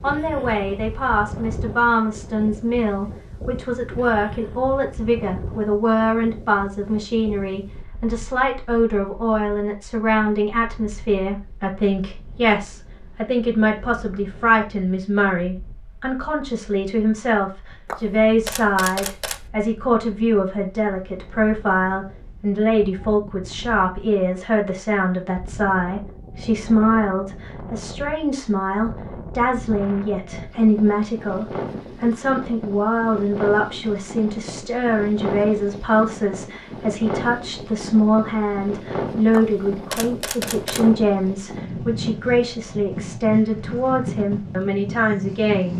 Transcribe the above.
On their way they passed Mr. Barmerston's mill, which was at work in all its vigour, with a whir and buzz of machinery, and a slight odour of oil in its surrounding atmosphere. I think it might possibly frighten Miss Murray." Unconsciously to himself, Gervase sighed as he caught a view of her delicate profile, and Lady Fulkwood's sharp ears heard the sound of that sigh. She smiled, a strange smile, dazzling yet enigmatical, and something wild and voluptuous seemed to stir in Gervase's pulses as he touched the small hand loaded with quaint Egyptian gems, which she graciously extended towards him. Many times again